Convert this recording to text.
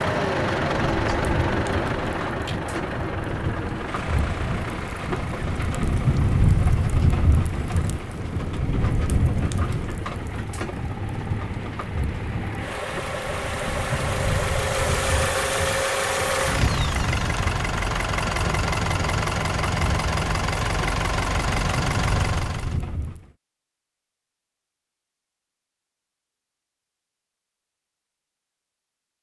(no speech)